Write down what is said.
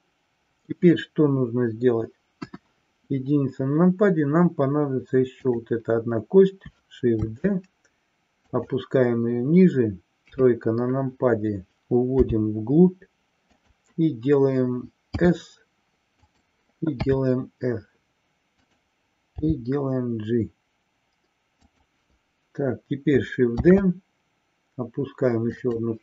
Теперь что нужно сделать? Единица на нампаде. Нам понадобится еще вот эта одна кость. Shift-D. Опускаем ее ниже. Тройка на нампаде. Уводим вглубь. И делаем S. И делаем F. И делаем G. Так, теперь Shift-D. Опускаем еще одну